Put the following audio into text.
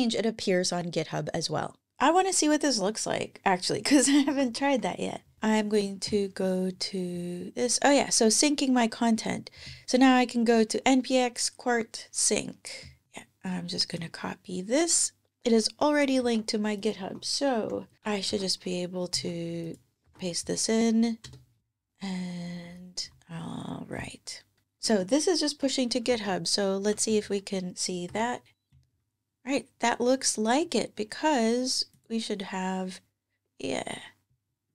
It appears on GitHub as well. I want to see what this looks like, actually, because I haven't tried that yet. I'm going to go to this. Oh yeah, so syncing my content. So now I can go to npx quart sync. Yeah, I'm just going to copy this. It is already linked to my GitHub, so I should just be able to paste this in. And all right. So this is just pushing to GitHub. So let's see if we can see that. All right, that looks like it because we should have, yeah.